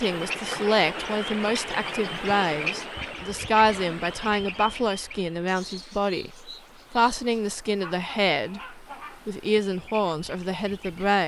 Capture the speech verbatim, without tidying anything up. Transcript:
was to select one of the most active braves and disguise him by tying a buffalo skin around his body, fastening the skin of the head with ears and horns over the head of the brave.